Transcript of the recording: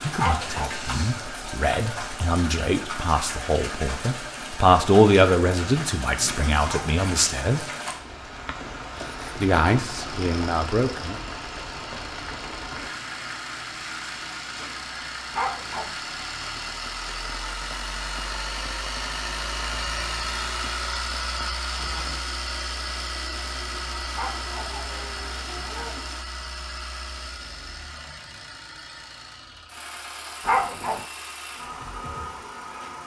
Red and undraped past the hall porter, past all the other residents who might spring out at me on the stairs. The ice being now broken,